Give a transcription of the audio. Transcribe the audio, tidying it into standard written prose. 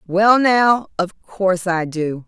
Well, now, of course I do.